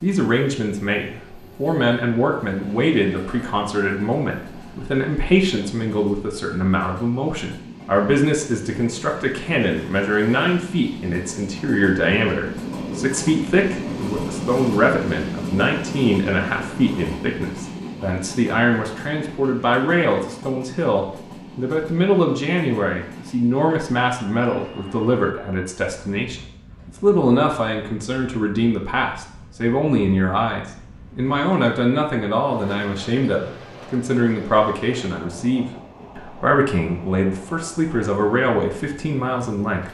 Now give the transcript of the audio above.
These arrangements made, foremen and workmen waited the preconcerted moment, with an impatience mingled with a certain amount of emotion. Our business is to construct a cannon measuring 9 feet in its interior diameter, 6 feet thick, and with a stone revetment of 19.5 feet in thickness. Thence the iron was transported by rail to Stones Hill, and about the middle of January, this enormous mass of metal was delivered at its destination. It's little enough I am concerned to redeem the past, save only in your eyes. In my own I've done nothing at all that I am ashamed of, considering the provocation I received. Barbicane laid the first sleepers of a railway 15 miles in length,